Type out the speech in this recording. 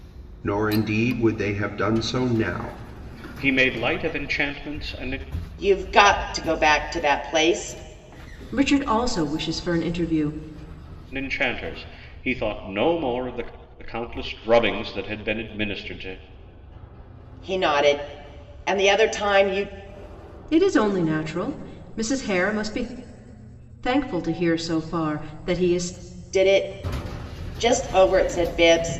Nor indeed would they have done so now. He made light of enchantments and You've got to go back to that place. Richard also wishes for an interview. Enchanters. He thought no more of the countless drubbings that had been administered to him. He nodded. And the other time you... It is only natural. Mrs. Hare must be thankful to hear so far that he is... Did it? Just over it, said Bibbs.